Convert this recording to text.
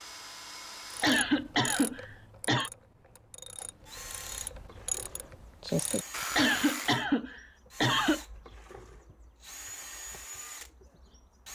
Just it.